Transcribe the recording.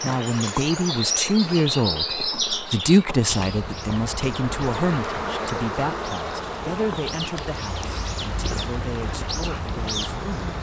Now when the baby was 2 years old, the Duke decided that they must take him to a hermitage to be baptized. Together they entered the house, and together they explored the boy's room.